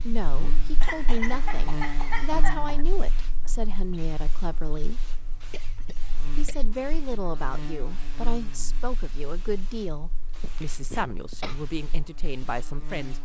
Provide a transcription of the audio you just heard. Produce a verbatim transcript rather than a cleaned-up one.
"No, he told me nothing. That's how I knew it," said Henrietta cleverly. "He said very little about you, but I spoke of you a good deal." Missus Samuelson were being entertained by some friends